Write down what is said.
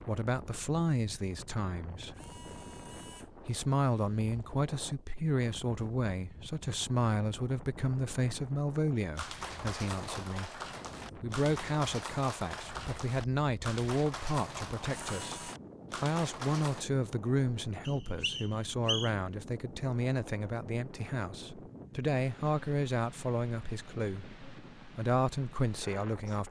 What about the flies these times? He smiled on me in quite a superior sort of way, such a smile as would have become the face of Malvolio, as he answered me. We broke house at Carfax, but we had night and a walled park to protect us. I asked one or two of the grooms and helpers whom I saw around if they could tell me anything about the empty house. Today, Harker is out following up his clue, and Art and Quincy are looking after